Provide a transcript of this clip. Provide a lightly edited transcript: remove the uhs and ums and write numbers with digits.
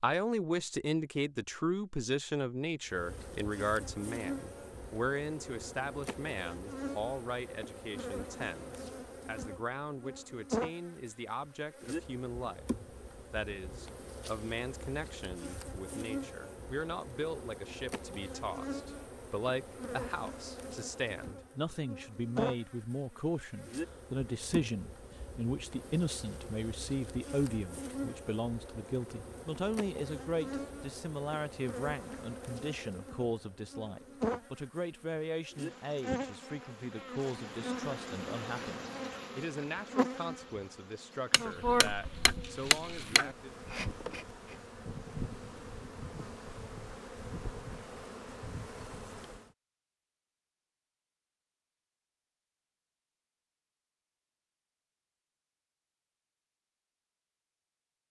I only wish to indicate the true position of nature in regard to man, wherein to establish man all right education tends, as the ground which to attain is the object of human life, that is, of man's connection with nature. We are not built like a ship to be tossed, but like a house to stand. Nothing should be made with more caution than a decision in which the innocent may receive the odium which belongs to the guilty. Not only is a great dissimilarity of rank and condition a cause of dislike, but a great variation in age is frequently the cause of distrust and unhappiness. It is a natural consequence of this structure that, so long as the active...